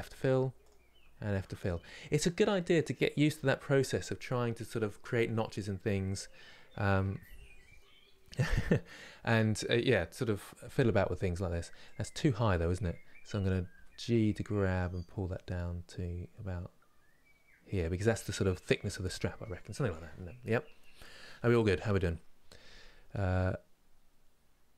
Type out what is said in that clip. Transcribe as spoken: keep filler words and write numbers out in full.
have to fill, and have to fill. It's a good idea to get used to that process of trying to sort of create notches and things, um, and uh, yeah, sort of fiddle about with things like this. That's too high though, isn't it? So I'm going to G to grab and pull that down to about here, because that's the sort of thickness of the strap, I reckon. Something like that, isn't it? Yep. Are we all good? How are we doing? Uh,